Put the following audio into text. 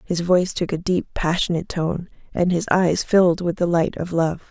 His voice took a deep, passionate tone, and his eyes filled with the light of love.